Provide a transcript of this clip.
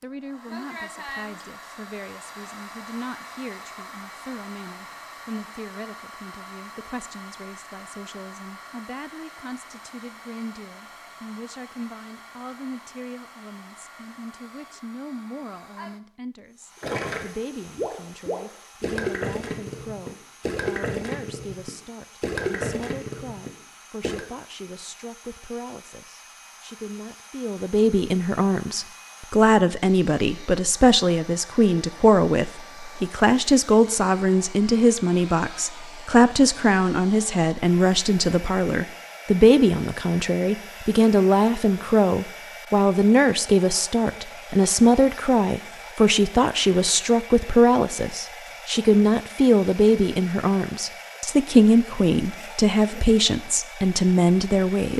The reader will not be surprised if, for various reasons, we did not here treat in a thorough manner, from the theoretical point of view, the questions raised by socialism. A badly constituted grandeur, in which are combined all the material elements, and into which no moral element enters. The baby, on the contrary, began to laugh and crow, while the nurse gave a start and a smothered cry, for she thought she was struck with paralysis. She could not feel the baby in her arms. Glad of anybody, but especially of his queen, to quarrel with, he clashed his gold sovereigns into his money box, clapped his crown on his head, and rushed into the parlor. The baby, on the contrary, began to laugh and crow, while the nurse gave a start and a smothered cry, for she thought she was struck with paralysis. She could not feel the baby in her arms. It's the king and queen to have patience and to mend their ways.